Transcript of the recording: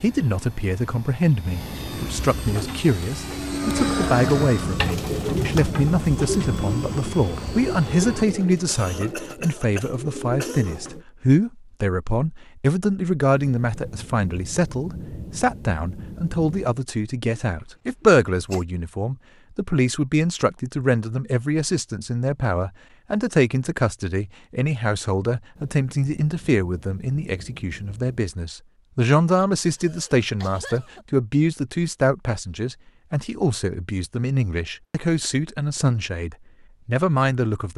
He did not appear to comprehend me, which struck me as curious, and took the bag away from me, which left me nothing to sit upon but the floor. We unhesitatingly decided in favour of the 5 thinnest, who, thereupon, evidently regarding the matter as finally settled, sat down and told the other 2 to get out. If burglars wore uniform, the police would be instructed to render them every assistance in their power, and to take into custody any householder attempting to interfere with them in the execution of their business. The gendarme assisted the station master to abuse the 2 stout passengers, and he also abused them in English, like a suit and a sunshade. Never mind the look of